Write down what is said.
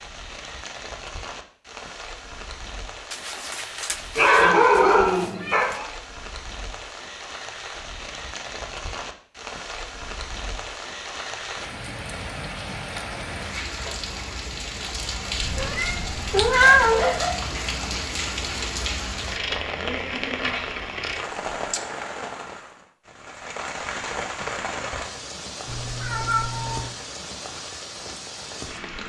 (no speech)